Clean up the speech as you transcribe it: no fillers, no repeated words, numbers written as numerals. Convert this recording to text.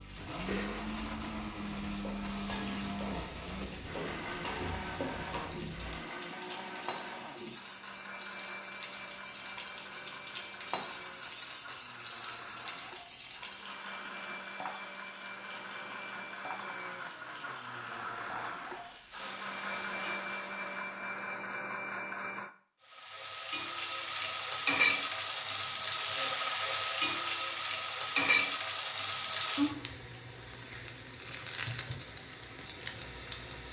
(no speech)